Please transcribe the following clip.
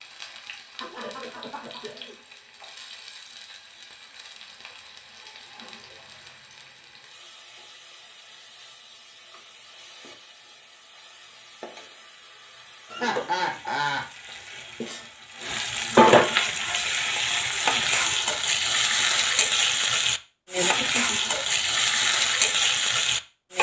(no speech)